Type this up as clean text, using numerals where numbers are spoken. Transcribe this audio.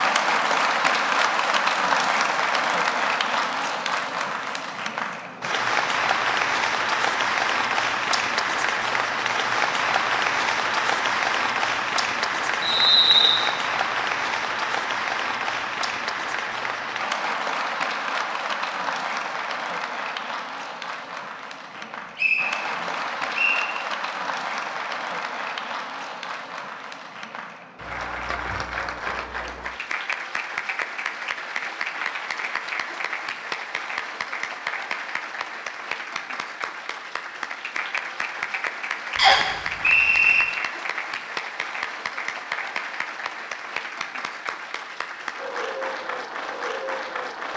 (no speech)